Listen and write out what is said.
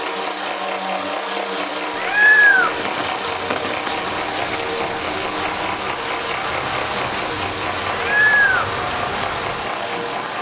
(no speech)